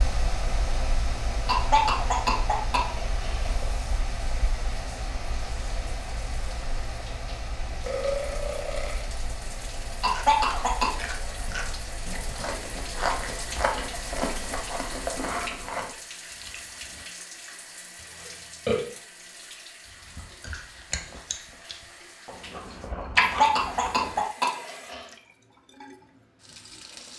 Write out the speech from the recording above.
(no speech)